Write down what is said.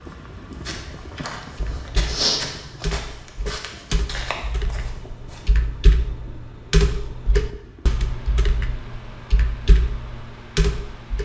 (no speech)